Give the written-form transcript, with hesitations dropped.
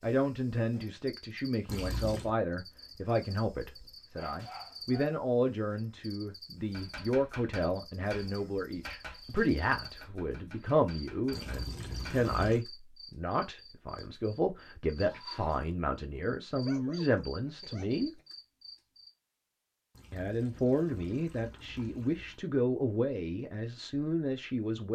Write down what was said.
I don't intend to stick to shoemaking myself either, if I can help it, said I. We then all adjourned to the York Hotel and had a nobler each. A pretty hat would become you, and can I not, if I am skillful, give that fine mountaineer some resemblance to me? She had informed me that she wished to go away as soon as she was